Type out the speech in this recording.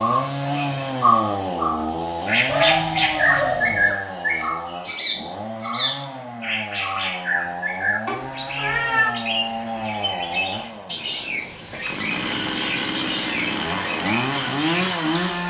(no speech)